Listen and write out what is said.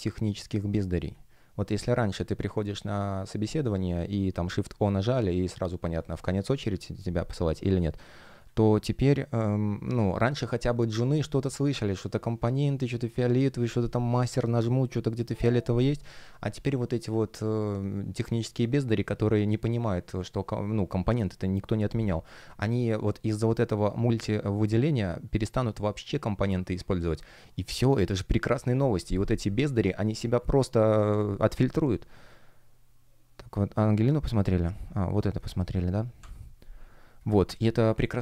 технических бездарей. Вот если раньше ты приходишь на собеседование и там Shift-O нажали, и сразу понятно, в конец очереди тебя посылать или нет, то теперь, раньше хотя бы джуны что-то слышали, что-то компоненты, что-то фиолетовые, что-то там мастер нажмут, что-то где-то фиолетовое есть, а теперь вот эти вот технические бездари, которые не понимают, что компоненты-то никто не отменял, они вот из-за вот этого мультивыделения перестанут вообще компоненты использовать, и все, это же прекрасные новости, и вот эти бездари, они себя просто отфильтруют. Так вот, Ангелину посмотрели? Вот это посмотрели, да? Вот, и это прекрасно.